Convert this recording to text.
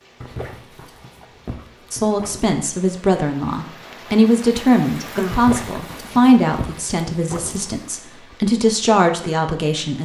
sole expense of his brother-in-law, and he was determined, if possible, to find out the extent of his assistance and to discharge the obligation